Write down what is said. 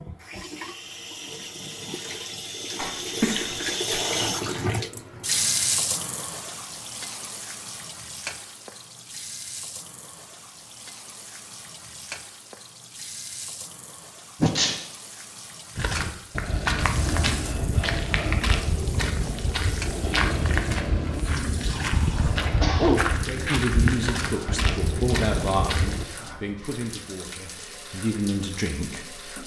Books that were poured out of art, being put into water and given them to drink,